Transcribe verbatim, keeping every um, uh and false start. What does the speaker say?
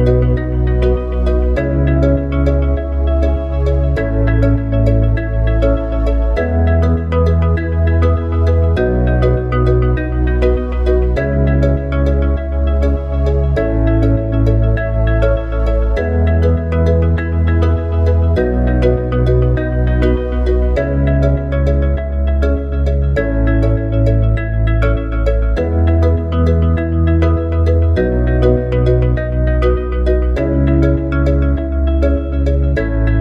(no speech)